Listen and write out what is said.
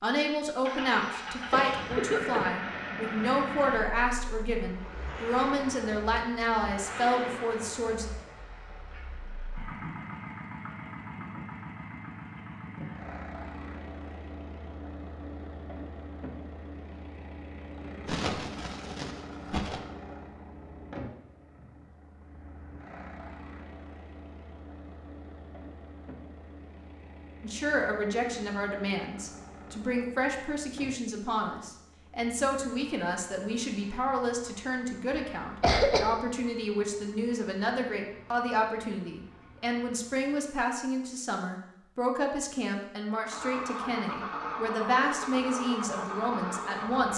Unable to open out, to fight, or to fly, with no quarter asked or given, the Romans and their Latin allies fell before the swords. Ensure a rejection of our demands, to bring fresh persecutions upon us, and so to weaken us that we should be powerless to turn to good account the opportunity which the news of another great saw the opportunity, and when spring was passing into summer, broke up his camp and marched straight to Cannae, where the vast magazines of the Romans at once